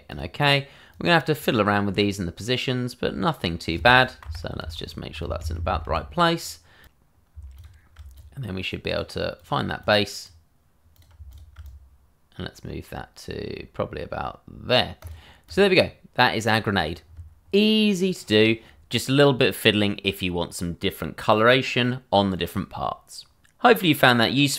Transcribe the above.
and OK. We're going to have to fiddle around with these in the positions, but nothing too bad. So let's just make sure that's in about the right place. And then we should be able to find that base. And let's move that to probably about there. So there we go. That is our grenade. Easy to do. Just a little bit of fiddling if you want some different coloration on the different parts. Hopefully you found that useful.